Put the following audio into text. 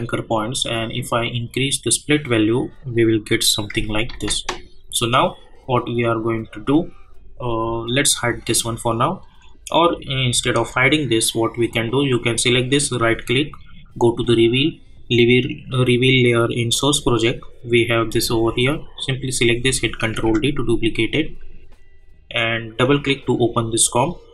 anchor points, and if I increase the split value, we will get something like this. So now what we are going to do, let's hide this one for now, or instead of hiding this, what we can do, you can select this, right click, go to the reveal layer in source project. We have this over here. Simply select this, hit Ctrl D to duplicate it, and double click to open this comp.